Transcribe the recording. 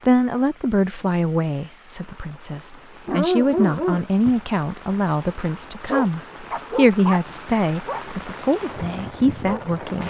"Then let the bird fly away," said the princess, and she would not on any account allow the prince to come. Here he had to stay, but the whole day he sat working.